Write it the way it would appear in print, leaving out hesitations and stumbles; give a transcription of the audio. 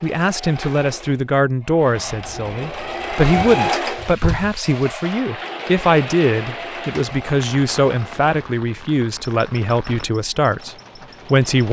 "We asked him to let us through the garden door," said Sylvie, "but he wouldn't. But perhaps he would for you." "If I did, it was because you so emphatically refused to let me help you to a start." "When's he